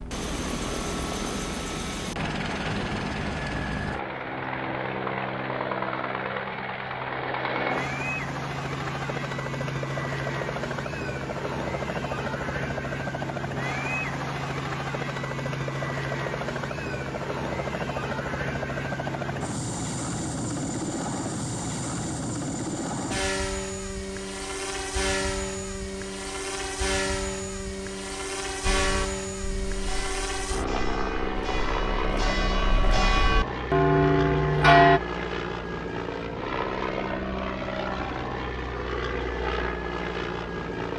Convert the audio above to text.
(no speech)